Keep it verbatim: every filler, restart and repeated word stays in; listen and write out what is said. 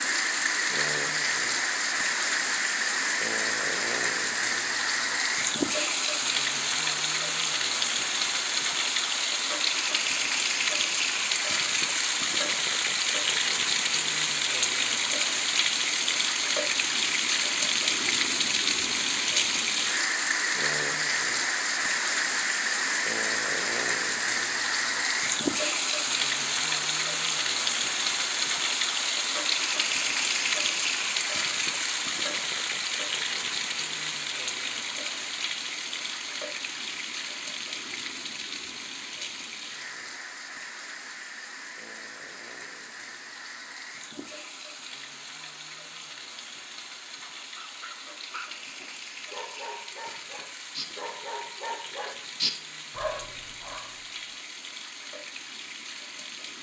(no speech)